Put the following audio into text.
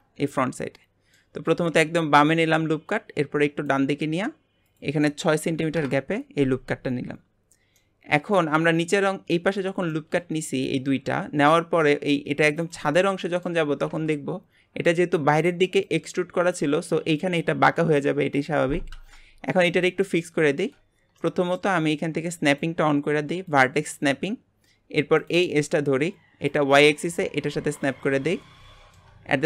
এই ফ্রন্ট সাইডে। তো প্রথমত একদম বামে নিলাম লুপ কাট, এরপরে একটু ডান দিকে নিয়ে এখানে 6 সেন্টিমিটার গ্যাপে এই লুপ কাটটা নিলাম। এখন আমরা নিচের এই পাশে যখন লুপ কাট নিছি এই দুইটা নেওয়ার পরে এটা একদম ছাদের অংশে যখন যাব তখন দেখব এটা যেহেতু বাইরের দিকে এক্সট্রুড করা ছিল, সো এইখানে এটা বাঁকা হয়ে যাবে, এটাই স্বাভাবিক। এখন এটার একটু ফিক্স করে দিই। প্রথমত আমি এখান থেকে স্ন্যাপিংটা অন করে দিই, ভার্টেক্স স্ন্যাপিং। এরপর এই এজটা ধরি, এটা ওয়াই অ্যাক্সিসে এটার সাথে স্ন্যাপ করে দিই।